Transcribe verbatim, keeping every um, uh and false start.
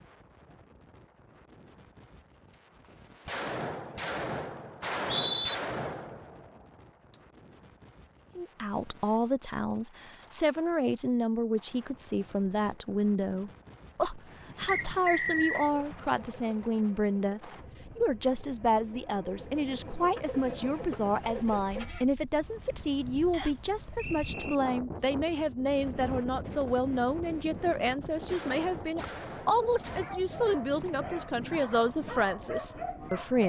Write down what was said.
Out all the towns, seven or eight in number, which he could see from that window. "Oh, how tiresome you are!" cried the sanguine Brenda. "You are just as bad as the others, and it is quite as much your bazaar as mine, and if it doesn't succeed you will be just as much to blame. They may have names that are not so well known, and yet their ancestors may have been almost as useful in building up this country as those of Francis." Her friend